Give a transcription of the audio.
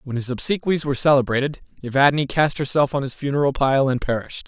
When his obsequies were celebrated, Evadne cast herself on his funeral pile and perished.